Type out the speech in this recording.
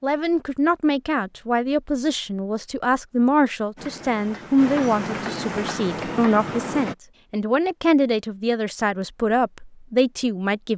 Levin could not make out why the opposition was to ask the marshal to stand whom they wanted to supersede, or not dissent, and when a candidate of the other side was put up, they too might give